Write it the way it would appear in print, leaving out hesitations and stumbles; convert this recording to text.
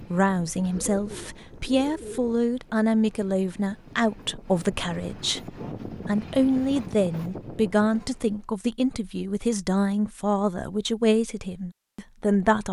Rousing himself, Pierre followed Anna Mikhailovna out of the carriage, and only then began to think of the interview with his dying father which awaited him, than that